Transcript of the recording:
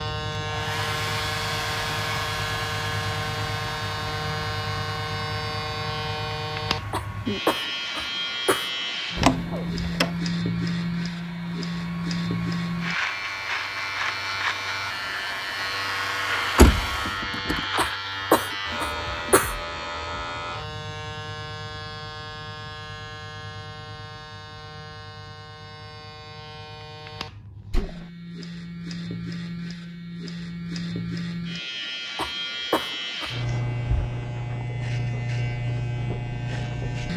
(no speech)